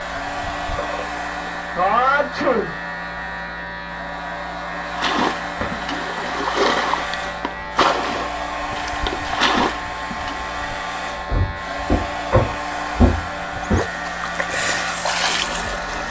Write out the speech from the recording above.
Achoo!